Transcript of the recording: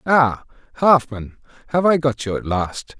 Ah, Halfman, have I got you at last?